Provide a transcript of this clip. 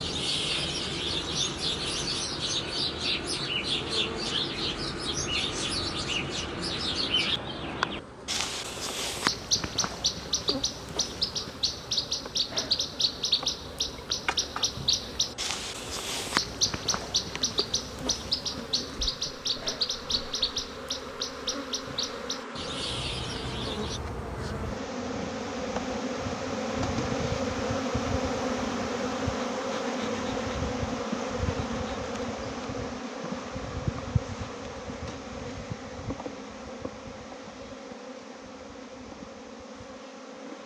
(no speech)